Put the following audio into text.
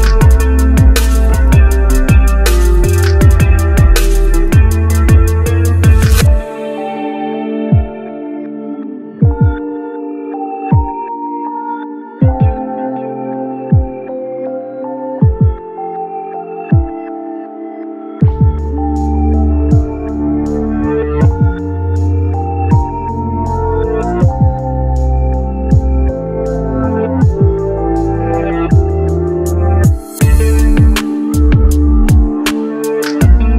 (no speech)